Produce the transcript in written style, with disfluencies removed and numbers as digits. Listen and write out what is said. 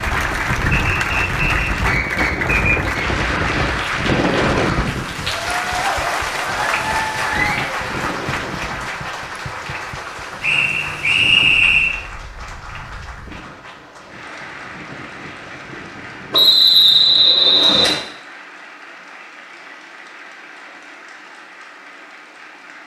(no speech)